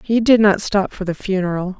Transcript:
He did not stop for the funeral.